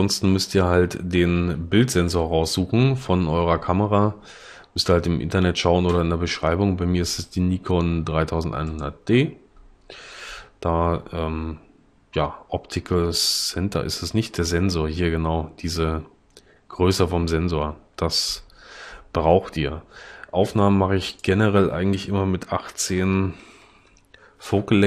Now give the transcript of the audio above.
Ansonsten müsst ihr halt den Bildsensor raussuchen von eurer Kamera. Müsst ihr halt im Internet schauen oder in der Beschreibung. Bei mir ist es die Nikon 3100D. Da, ja, Optical Center ist es nicht, der Sensor hier genau, diese Größe vom Sensor. Das braucht ihr. Aufnahmen mache ich generell eigentlich immer mit 18 Focal